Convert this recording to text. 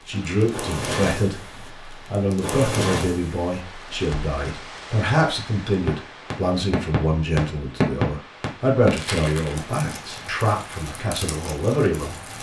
She drooped and fretted, and on the birth of her baby boy, she had died. Perhaps, he continued, glancing from one gentleman to the other, I'd better tell you all the facts. Trapped from the Casanova livery room.